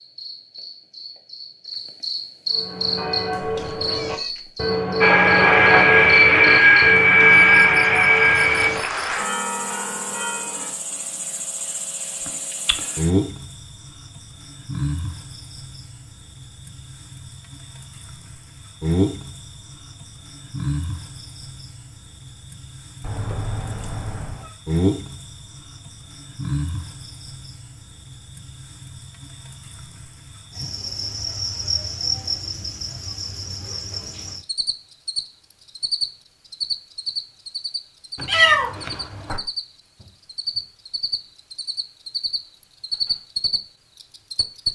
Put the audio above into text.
(no speech)